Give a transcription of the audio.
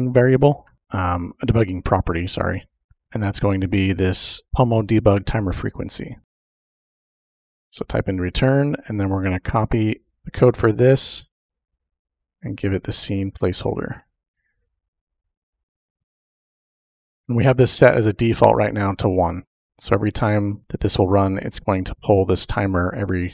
variable, a debugging property, sorry. And that's going to be this Pomo debug timer frequency. So type in return, and then we're going to copy the code for this and give it the scene placeholder. And we have this set as a default right now to 1. So every time that this will run, it's going to pull this timer every